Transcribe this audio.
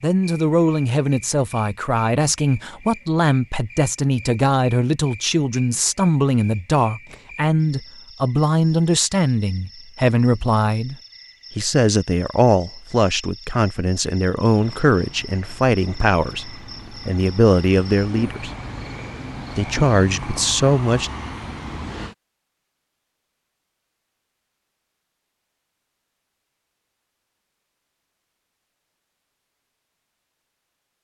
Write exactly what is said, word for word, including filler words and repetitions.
Then to the rolling heaven itself I cried, asking what lamp had destiny to guide her little children stumbling in the dark, and, a blind understanding, heaven replied. He says that they are all flushed with confidence in their own courage and fighting powers, and the ability of their leaders. They charged with so much